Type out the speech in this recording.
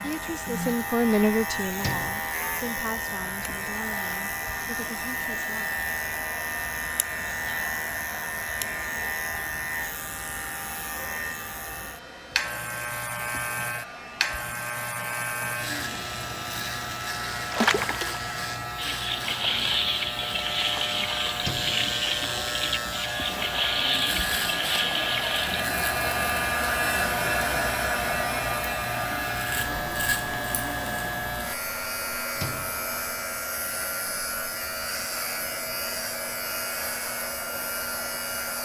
Beatrice listened for a minute or two in the hall, then passed on into the drawing room with a contemptuous laugh.